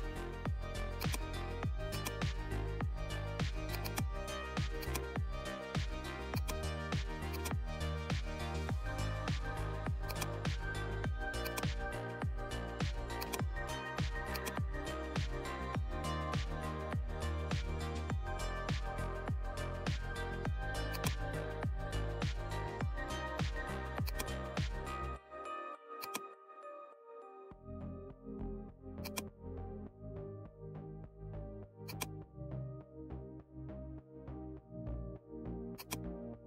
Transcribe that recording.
(no speech)